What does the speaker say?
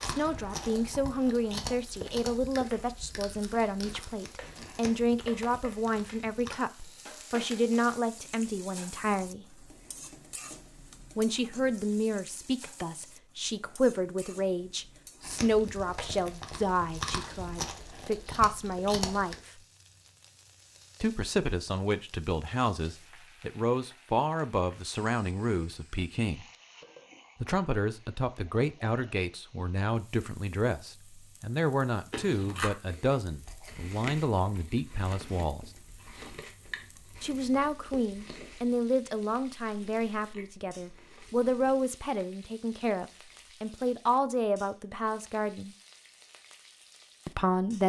Snowdrop, being so hungry and thirsty, ate a little of the vegetables and bread on each plate, and drank a drop of wine from every cup, for she did not like to empty one entirely. When she heard the mirror speak thus, she quivered with rage. "Snowdrop shall die," she cried, "if it costs my own life." Too precipitous on which to build houses, it rose far above the surrounding roofs of Peking. The trumpeters atop the great outer gates were now differently dressed, and there were not 2, but a dozen, lined along the deep palace walls. She was now queen, and they lived a long time very happily together, while the roe was petted and taken care of, and played all day about the palace garden. Upon that